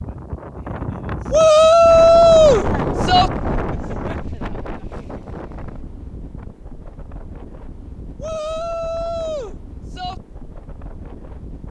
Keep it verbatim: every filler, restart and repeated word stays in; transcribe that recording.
Woo! So. Woo! So.